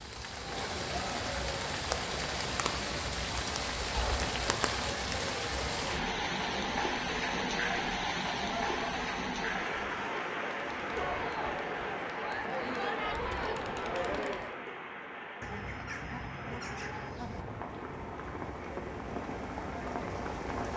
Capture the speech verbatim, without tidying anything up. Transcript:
(no speech)